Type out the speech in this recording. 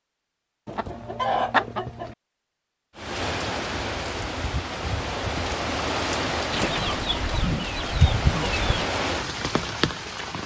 (no speech)